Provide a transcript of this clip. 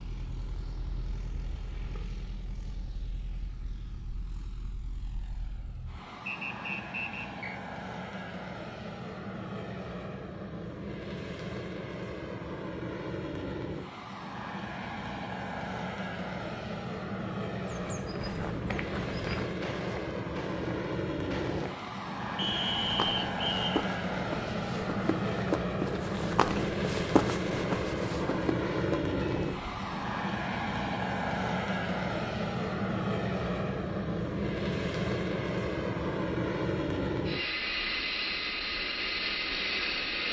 (no speech)